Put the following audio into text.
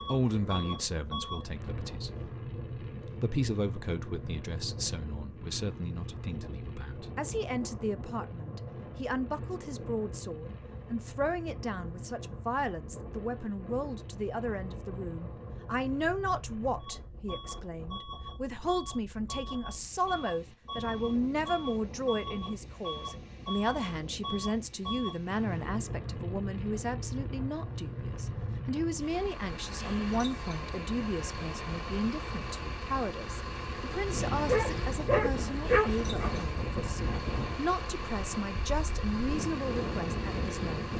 Old and valued servants will take liberties. The piece of overcoat with the address sewn on was certainly not a thing to leave about. As he entered the apartment, he unbuckled his broadsword, and throwing it down with such violence that the weapon rolled to the other end of the room, "I know not what," he exclaimed, "withholds me from taking a solemn oath that I will never more draw it in his cause." On the other hand, she presents to you the manner and aspect of a woman who is absolutely not dubious, and who is merely anxious on the one point a dubious person would be indifferent to, cowardice. The prince asks it as a personal favour of me, forsooth, not to press my just and reasonable request at this moment,